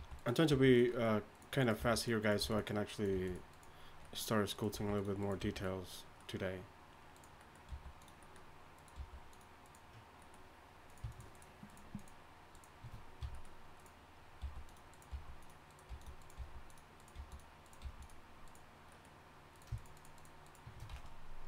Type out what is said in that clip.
I'm trying to be kind of fast here, guys, so I can actually start sculpting a little bit more details today.